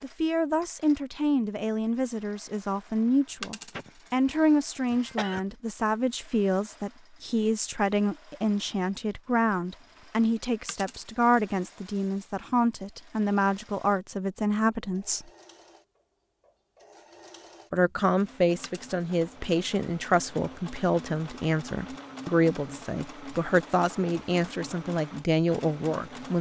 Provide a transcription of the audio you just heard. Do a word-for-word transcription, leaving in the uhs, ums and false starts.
The fear thus entertained of alien visitors is often mutual. Entering a strange land, the savage feels that he is treading enchanted ground, and he takes steps to guard against the demons that haunt it and the magical arts of its inhabitants. But her calm face fixed on his, patient and trustful, compelled him to answer. Agreeable to say, but her thoughts made answer something like Daniel O'Rourke when